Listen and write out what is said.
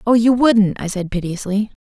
"Oh, you wouldn't," I said piteously.